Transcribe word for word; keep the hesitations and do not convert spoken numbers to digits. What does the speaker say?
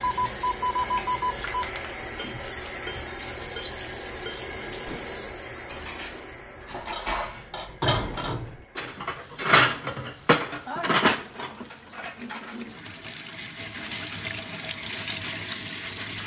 (no speech)